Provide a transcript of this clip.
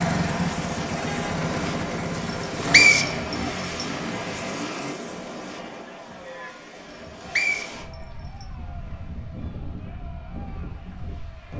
(no speech)